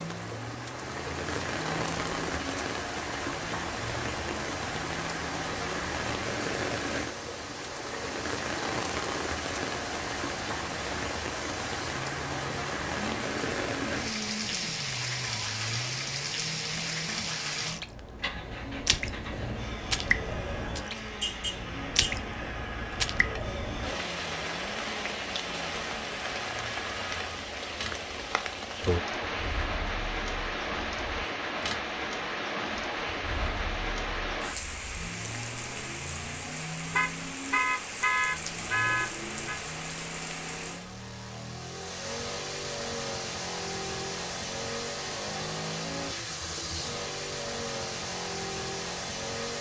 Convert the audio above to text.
(no speech)